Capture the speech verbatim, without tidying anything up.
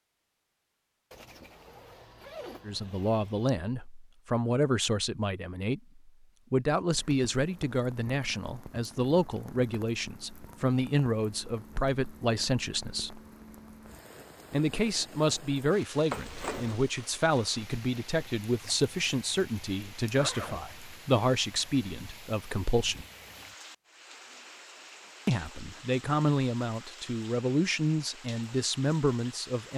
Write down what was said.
of the law of the land, from whatever source it might emanate, would doubtless be as ready to guard the national as the local regulations from the inroads of private licentiousness. And the case must be very flagrant, in which its fallacy could be detected with sufficient certainty to justify the harsh expedient of compulsion. Happen, they commonly amount to revolutions and dismemberments of